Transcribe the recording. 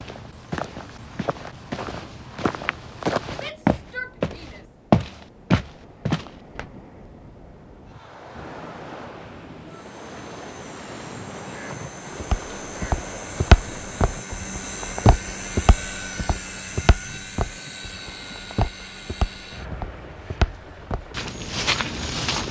(no speech)